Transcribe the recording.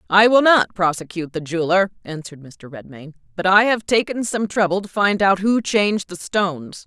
"I will not prosecute the jeweler," answered Mr. Redmain, "but I have taken some trouble to find out who changed the stones."